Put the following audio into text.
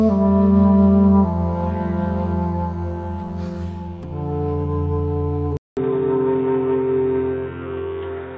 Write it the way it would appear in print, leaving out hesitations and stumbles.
(no speech)